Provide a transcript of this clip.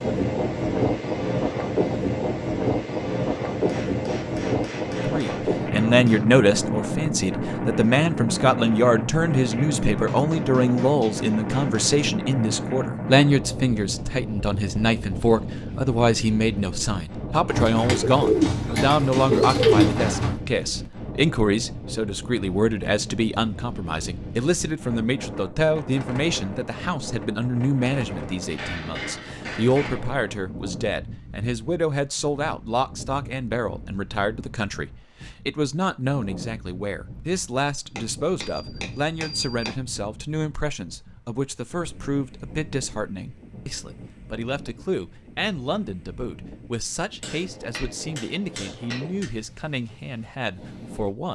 And Lanyard noticed, or fancied, that the man from Scotland Yard turned his newspaper only during lulls in the conversation in this quarter. Lanyard's fingers tightened on his knife and fork, otherwise he made no sign. Papa Troyon was gone. Madame no longer occupied the desk of caisse. Inquiries, so discreetly worded as to be uncompromising, elicited from the maitre d'hotel the information that the house had been under new management these 18 months. The old proprietor was dead, and his widow had sold out lock, stock, and barrel and retired to the country. It was not known exactly where. This last disposed of, Lanyard surrendered himself to new impressions, of which the first proved a bit disheartening. But he left a clue, and London to boot, with such haste as would seem to indicate he knew his cunning hand had, for one,